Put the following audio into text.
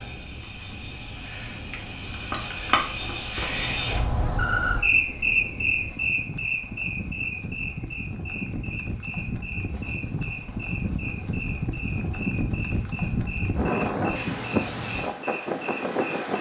(no speech)